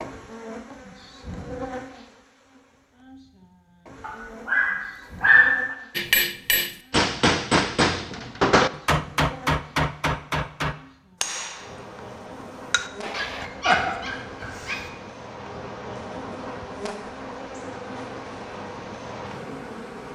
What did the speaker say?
(no speech)